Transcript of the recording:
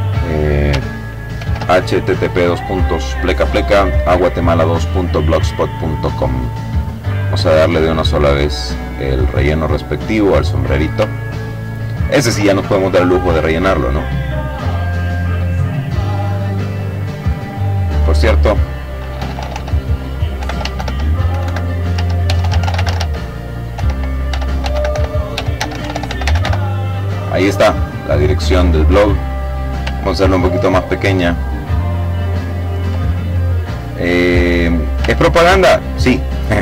http://pleca-pleca-aguatemala2.blogspot.com. Vamos a darle de una sola vez el relleno respectivo al sombrerito. Ese sí ya nos podemos dar el lujo de rellenarlo, ¿no? Por cierto, ahí está la dirección del blog. Vamos a hacerlo un poquito más pequeña. ¿Es propaganda? Sí.